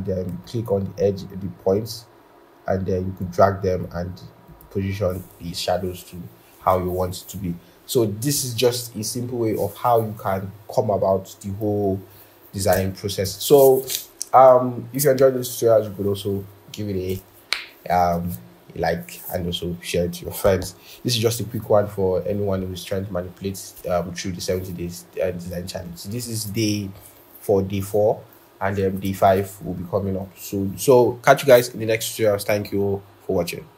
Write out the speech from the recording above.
then click on the edge, the points, and then you could drag them and position the shadows to how you want it to be. So this is just a simple way of how you can come about the whole design process. So if you enjoyed this tutorial, you could also give it a like and also share it to your friends. This is just a quick one for anyone who is trying to manipulate through the 70 days design challenge. So this is day 4, and then day 5 will be coming up soon. So catch you guys in the next tutorials. Thank you for watching.